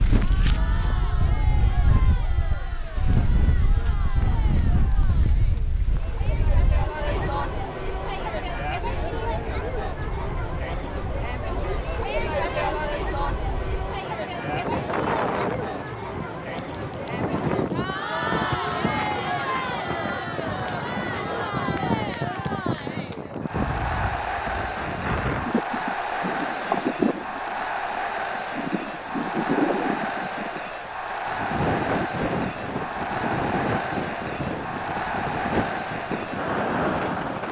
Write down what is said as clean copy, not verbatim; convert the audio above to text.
(no speech)